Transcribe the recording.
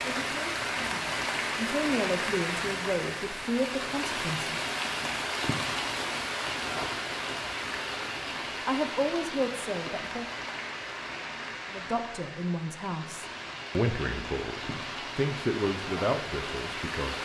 Antonio flew into a road with fear of the consequences. I have always heard say that the doctor in one's house, wintering calls, thinks it was without bristles because